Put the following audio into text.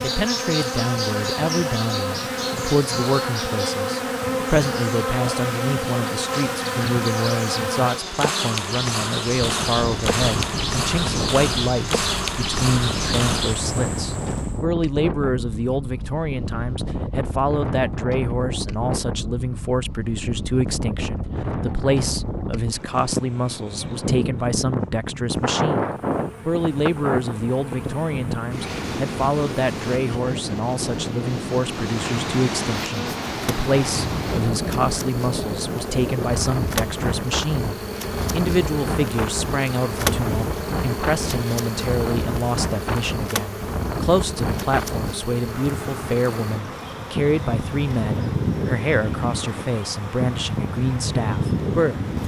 They penetrated downward, ever downward, towards the working places. Presently they passed underneath one of the streets of the moving ways and saw its platforms running on the rails far overhead, and chinks of white light between transverse slits. Early laborers of the old Victorian times had followed that dray horse and all such living force producers to extinction. The place of his costly muscles was taken by some dexterous machine. Early laborers of the old Victorian times had followed that dray horse and all such living force producers to extinction. The place of his costly muscles was taken by some dexterous machine. Individual figures sprang out of the tumult, impressed him momentarily, and lost definition again. Close to the platform swayed a beautiful, fair woman, carried by 3 men, her hair across her face and brandishing a green staff. Bert,